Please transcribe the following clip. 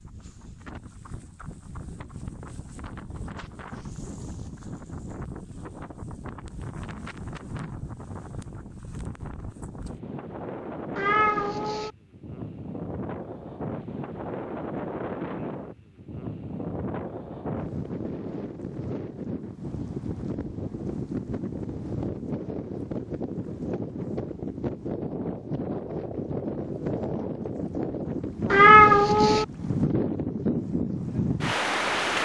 (no speech)